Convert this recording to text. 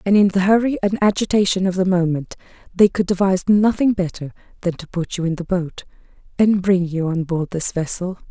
and in the hurry and agitation of the moment they could devise nothing better than to put you in the boat and bring you on board this vessel.